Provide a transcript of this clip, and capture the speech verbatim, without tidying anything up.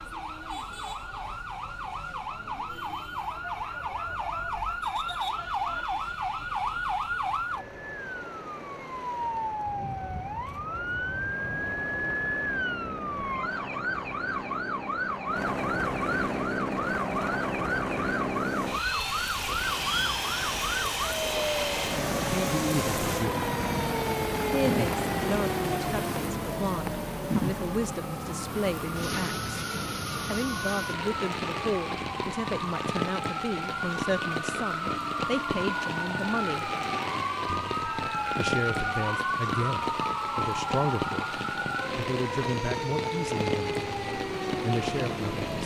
Wisdom is displayed in your acts. Having bargained with them for the hoard, whatever it might turn out to be, for a certain sum, they paid John the money. The sheriff advanced again with a stronger force, but they were driven back more easily than before, and the sheriff left